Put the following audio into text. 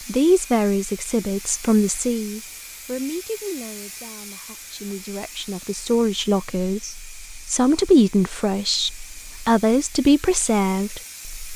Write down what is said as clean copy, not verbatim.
These various exhibits from the sea were immediately lowered down the hatch in the direction of the storage lockers, some to be eaten fresh, others to be preserved.